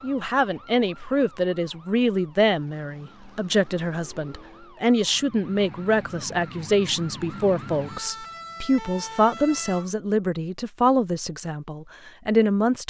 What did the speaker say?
You haven't any proof that it is really them, Mary, objected her husband. And you shouldn't make reckless accusations before folks. Pupils thought themselves at liberty to follow this example, and in a month's